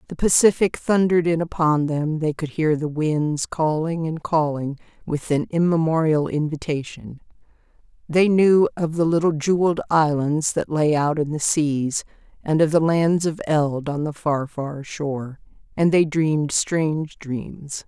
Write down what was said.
The Pacific thundered in upon them. They could hear the winds calling and calling with an immemorial invitation. They knew of the little jeweled islands that lay out in the seas, and of the lands of eld on the far, far shore, and they dreamed strange dreams.